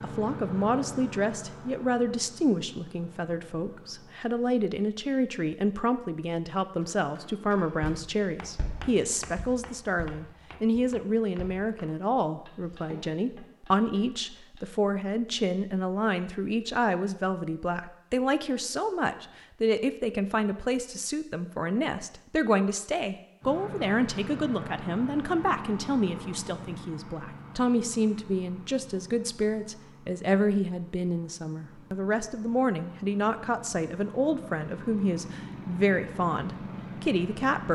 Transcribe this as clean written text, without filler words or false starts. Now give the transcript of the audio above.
A flock of modestly dressed, yet rather distinguished-looking feathered folks had alighted in a cherry tree and promptly began to help themselves to Farmer Brown's cherries. "He is Speckles the Starling, and he isn't really an American at all," replied Jenny. On each, the forehead, chin, and a line through each eye was velvety black. "They like here so much that if they can find a place to suit them for a nest, they're going to stay." "Go over there and take a good look at him, then come back and tell me if you still think he is black." Tommy seemed to be in just as good spirits as ever he had been in the summer. For the rest of the morning had he not caught sight of an old friend of whom he is very fond, Kitty the Catbird.